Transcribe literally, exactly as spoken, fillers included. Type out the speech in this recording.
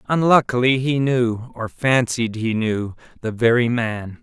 Unluckily he knew, or fancied he knew, the very man.